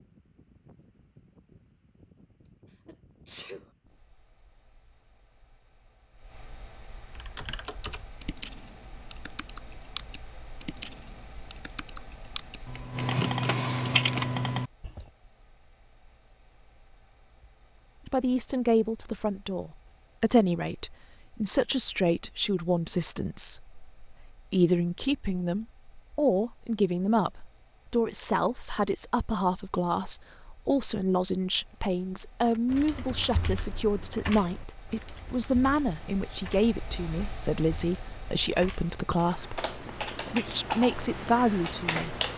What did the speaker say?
By the eastern gable to the front door. At any rate, in such a strait she would want assistance, either in keeping them or in giving them up. The door itself had its upper half of glass, also in lozenge panes, a movable shutter secured it at night. "It was the manner in which he gave it to me," said Lizzie, as she opened the clasp, "which makes its value to me.